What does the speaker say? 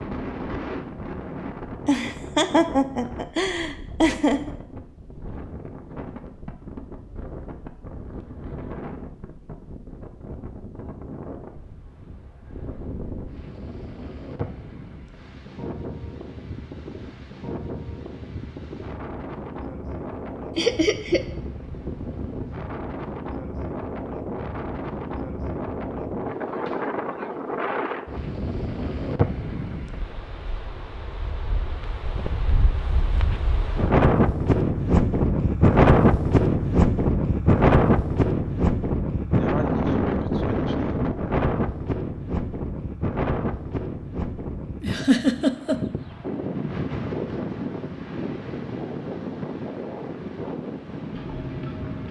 (no speech)